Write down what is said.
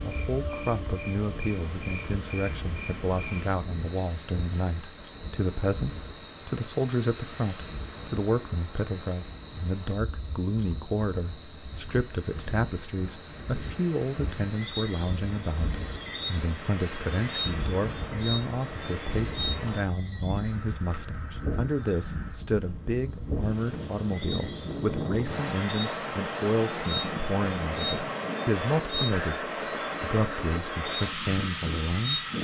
A whole crop of new appeals against insurrection had blossomed out on the walls during the night, to the peasants, to the soldiers at the front, to the workmen of Petrograd. In the dark, gloomy corridor, stripped of its tapestries, a few old attendants were lounging about, and in front of Kerensky's door, a young officer paced up and down, gnawing his mustache. Under this stood a big, armored automobile, with racing engine and oil smoke pouring out of it. He is not permitted. Abruptly, he shook hands on the line,